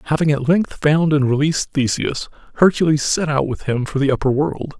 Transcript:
Having at length found and released Theseus, Hercules set out with him for the upper world.